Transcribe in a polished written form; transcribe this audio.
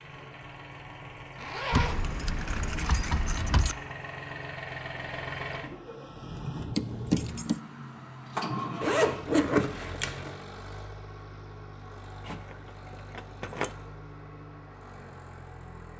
(no speech)